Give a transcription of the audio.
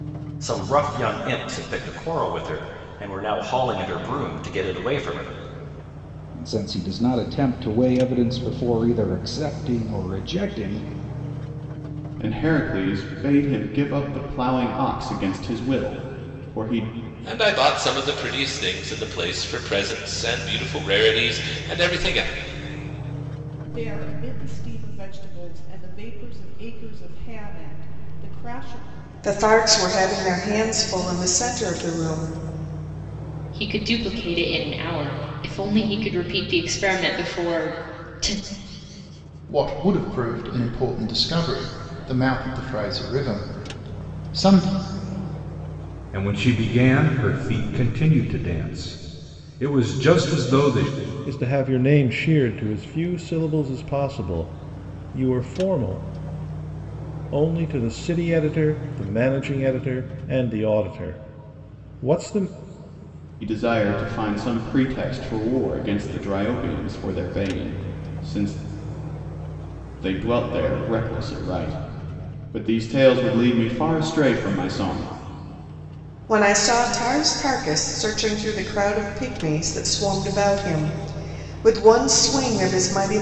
Some rough young imps had picked a quarrel with her, and were now hauling at her broom to get it away from her. And since he does not attempt to weigh evidence before either accepting or rejecting, and Heracles bade him give up the plowing ox against his will, for he... And I bought some of the prettiest things in the place for presents and beautiful rarities and everything else. There, amid the steam of vegetables and the vapors of acres of ham and the crash of... The Tharks were having their hands full in the center of the room. He could duplicate it in an hour, if only he could repeat the experiment before... What would have proved an important discovery, the mouth of the Fraser River. And when she began, her feet continued to dance. It was just as though they... is to have your name sheared to as few syllables as possible. You were formal. Only to the city editor, the managing editor, and the auditor. What's the... He desired to find some pretext for war against the Dryopians for their bane, since they dwelt there reckless of right. But these tales would lead me far astray from my song. When I saw Tar's carcass searching through the crowd of pygmies that swarmed about him, with one swing of his mighty